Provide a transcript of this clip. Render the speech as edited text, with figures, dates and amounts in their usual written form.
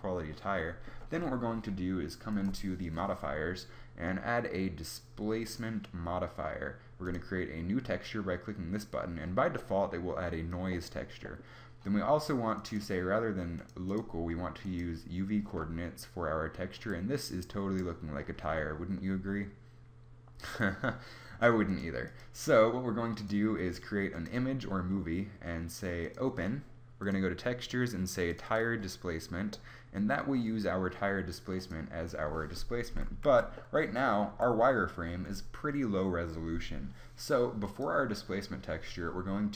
quality tire. Then what we're going to do is come into the modifiers and add a displacement modifier. We're going to create a new texture by clicking this button, and by default it will add a noise texture. Then we also want to say, rather than local, we want to use UV coordinates for our texture, and this is totally looking like a tire. Wouldn't you agree? I wouldn't either. So what we're going to do is create an image or movie and say open. We're going to go to textures and say tire displacement, and that will use our tire displacement as our displacement. But right now our wireframe is pretty low resolution. So before our displacement texture, we're going